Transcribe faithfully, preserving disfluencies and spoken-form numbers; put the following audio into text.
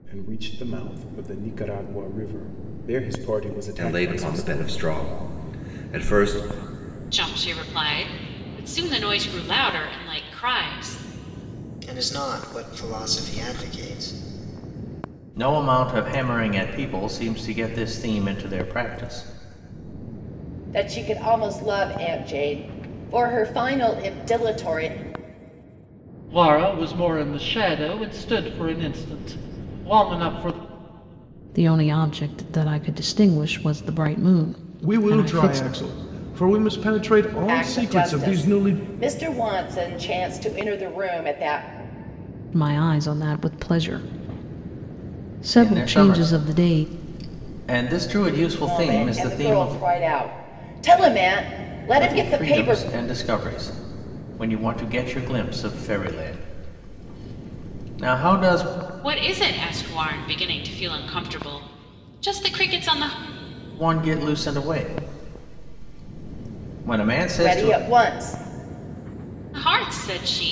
and reached the mouth of the Nicaragua River. There his party was attacked and laid upon the bed of straw. At first, "Jump," she replied, but soon the noise grew louder and like cries. And is not what philosophy advocates. No amount of hammering at people seems to get this theme into their practice. That she could almost love Aunt Jane for her final dilatory. Laura was more in the shadow and stood for an instant, long enough for... The only object that I could distinguish was the bright moon. We will try, Axel, for we must penetrate all Act secrets of, of these newly... Mister Watson chanced to enter the room at that... My eyes on that with pleasure. Several changes summer. of the day. And this true and useful oh, theme man, is the, the theme of... cried out. Tell him, Aunt. Let him get the paper... and discoveries, when you want to get your glimpse of fairyland. Now, how does... What is it? Asked Warren, beginning to feel uncomfortable. Just the crickets on the... One get loose and away. When a man says Ready to... at once. Hearts, said she.